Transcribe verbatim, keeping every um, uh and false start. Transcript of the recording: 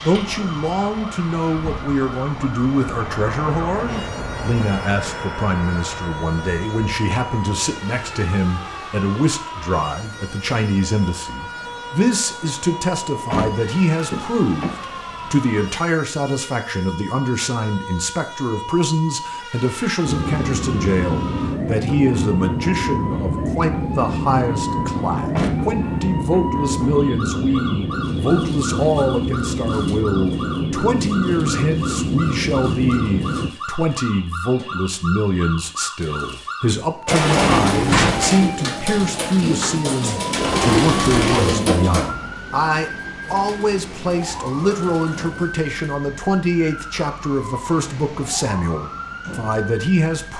Don't you long to know what we are going to do with our treasure hoard? Lena asked the Prime Minister one day when she happened to sit next to him at a whisk drive at the Chinese embassy. This is to testify that he has proved, to the entire satisfaction of the undersigned Inspector of Prisons and officials of Canterstone Jail, that he is a magician of quite the highest class. Twenty voteless millions we, voteless all against our will. Twenty years hence we shall be, twenty voteless millions still. His upturned eyes seemed to pierce through the ceiling to what there was beyond. I always placed a literal interpretation on the twenty-eighth chapter of the first book of Samuel, that he has